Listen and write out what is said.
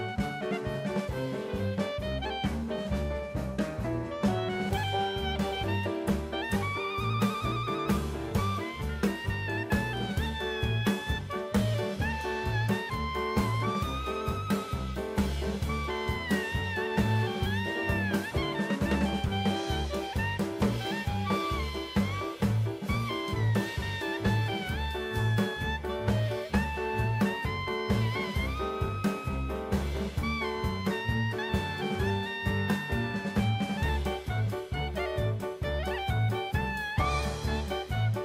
(no speech)